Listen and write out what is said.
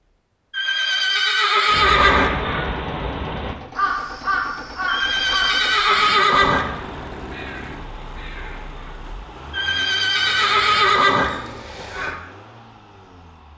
(no speech)